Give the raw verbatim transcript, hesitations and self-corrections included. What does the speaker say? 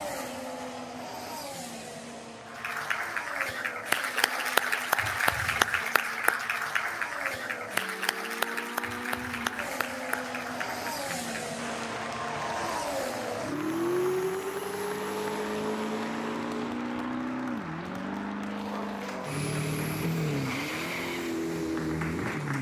(no speech)